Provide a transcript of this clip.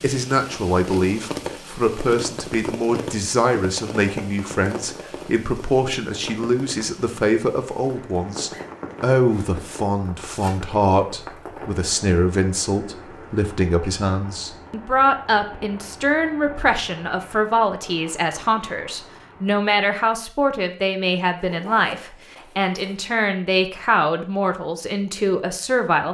It is natural, I believe, for a person to be the more desirous of making new friends in proportion as she loses the favour of old ones. Oh, the fond, fond heart, with a sneer of insult, lifting up his hands. Brought up in stern repression of frivolities as haunters, no matter how sportive they may have been in life, and in turn they cowed mortals into a servile